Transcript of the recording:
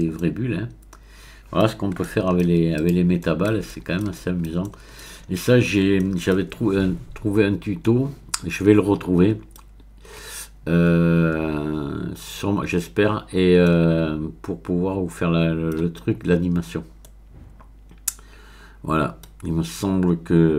Des vraies bulles, hein. Voilà ce qu'on peut faire avec les métaballes, c'est quand même assez amusant. Et ça, j'avais trouvé un tuto, je vais le retrouver, j'espère, et pour pouvoir vous faire le truc, l'animation. Voilà, il me semble que